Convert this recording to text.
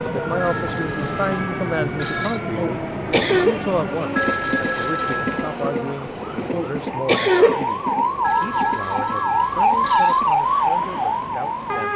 If my office uses time to management accountable, we show up once, after which we can stop arguing and rehearse more next week. Each flower has a determined set of promised splendor like Scout stamp.